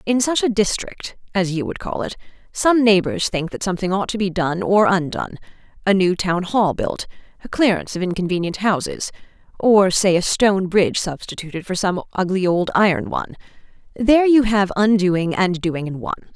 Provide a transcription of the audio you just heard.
In such a district, as you would call it, some neighbors think that something ought to be done or undone. A new town hall built, a clearance of inconvenient houses, or, say, a stone bridge substituted for some ugly old iron one. There you have undoing and doing in one.